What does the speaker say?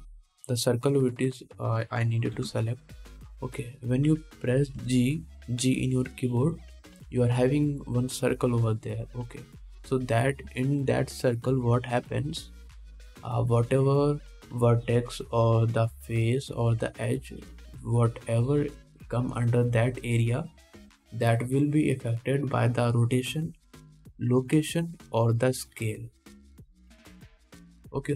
the circle which is I needed to select. Okay, when you press G in your keyboard, you are having one circle over there. Okay, so that in that circle what happens, whatever vertex or the face or the edge, whatever come under that area, that will be affected by the rotation, location or the scale. Okay,